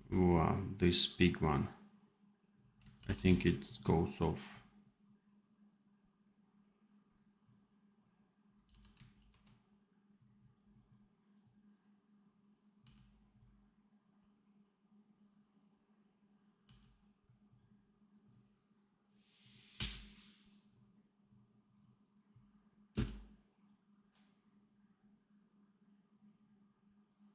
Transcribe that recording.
this big one. I think it goes off.